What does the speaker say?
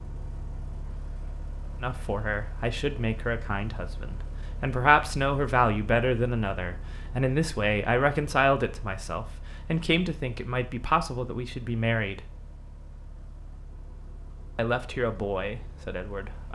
enough for her, I should make her a kind husband, and perhaps know her value better than another, and in this way I reconciled it to myself, and came to think it might be possible that we should be married. I left here a boy, said Edward.